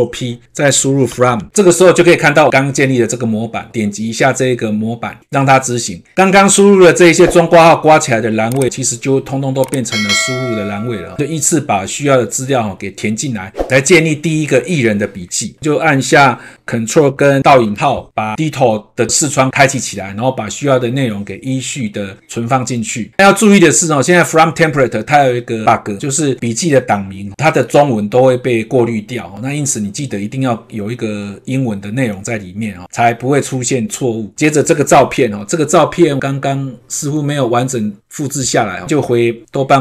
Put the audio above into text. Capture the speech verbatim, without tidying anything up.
P， 再输入 from， 这个时候就可以看到刚刚建立的这个模板，点击一下这个模板让它执行。刚刚输入的这一些中括号刮起来的栏位，其实就通通都变成了输入的栏位了，就依次把需要的资料给填进来，来建立第一个艺人的笔记。就按下 Ctrl 跟倒引号，把 Detail 的视窗开启起来，然后把需要的内容给依序的存放进去。要注意的是现在 From Template 它有一个 bug， 就是笔记的档名它的中文都会被过滤掉，那因此你记得一定要有一个英文的内容在里面才不会出现错误。接着这个照片这个照片刚刚似乎没有完整复制下来，就回豆瓣